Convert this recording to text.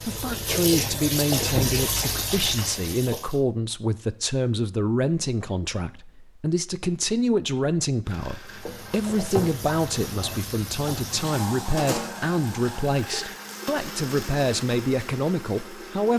The factory is to be maintained in its efficiency in accordance with the terms of the renting contract and is to continue its renting power. Everything about it must be from time to time repaired and replaced. Collective repairs may be economical, however,